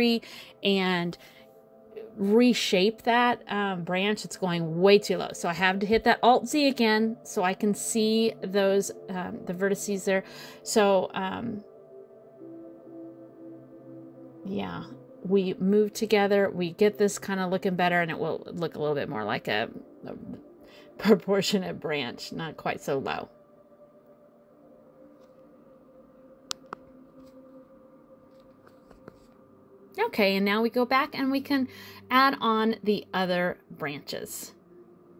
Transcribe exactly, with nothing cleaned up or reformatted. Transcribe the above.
and reshape that um, branch. It's going way too low. So I have to hit that Alt Z again so I can see those, um, the vertices there. So, um, yeah, we move together, we get this kind of looking better, and it will look a little bit more like a, a proportionate branch, not quite so low. Okay, and now we go back and we can add on the other branches.